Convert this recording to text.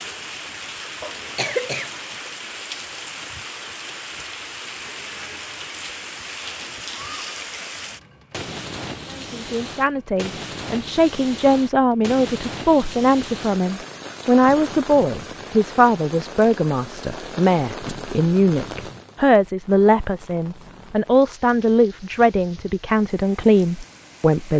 Shouting to insanity and shaking Jem's arm in order to force an answer from him. When I was a boy, his father was burgomaster, mayor, in Munich. Hers is the leper sin, and all stand aloof dreading to be counted unclean. Went below.